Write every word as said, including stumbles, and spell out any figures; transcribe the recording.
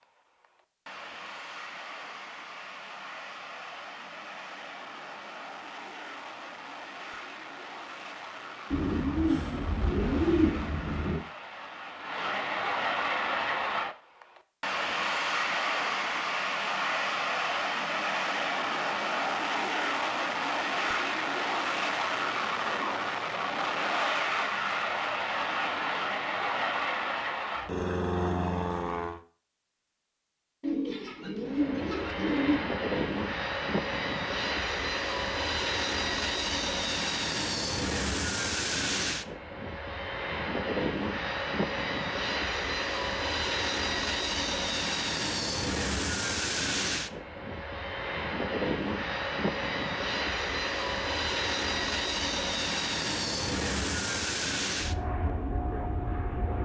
(no speech)